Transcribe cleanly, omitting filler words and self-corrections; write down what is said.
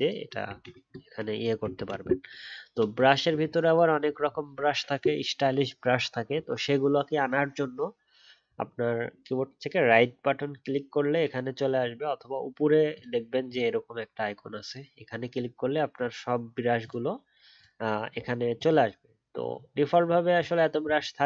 এটা এখানে ইয়ে করতে পারবেন। তো ব্রাশের ভিতরে আবার অনেক রকম ব্রাশ থাকে, স্টাইলিশ ব্রাশ থাকে। তো সেগুলোকে আনার জন্য আপনার কিবোর্ড থেকে রাইট বাটন ক্লিক করলে এখানে চলে আসবে, অথবা উপরে দেখবেন যে এরকম একটা আইকন আছে, এখানে ক্লিক করলে আপনার সব ব্রাশগুলো এখানে চলে আসবে। তো ডিফল্ট ভাবে আসলে এত ব্রাশ